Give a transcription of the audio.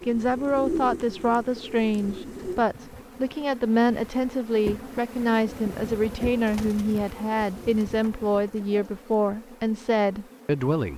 Genzaburô thought this rather strange, but, looking at the man attentively, recognized him as a retainer whom he had had in his employ the year before, and said, "A dwelling.